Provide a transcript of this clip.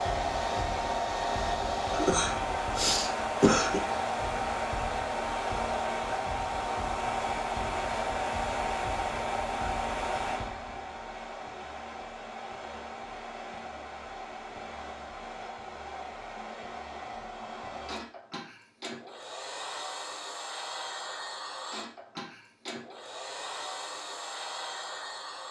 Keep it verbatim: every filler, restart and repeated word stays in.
(no speech)